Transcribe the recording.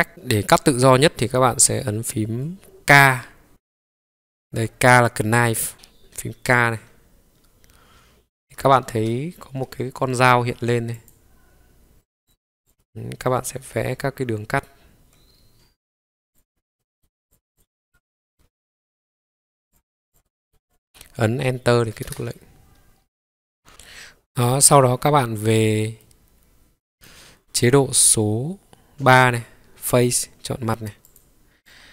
để cắt tự do nhất thì các bạn sẽ ấn phím K. Đây, K là knife, phím K này. Các bạn thấy có một cái con dao hiện lên này. Các bạn sẽ vẽ các cái đường cắt. Ấn Enter để kết thúc lệnh. Đó, sau đó các bạn về chế độ số 3 này, Face, chọn mặt này.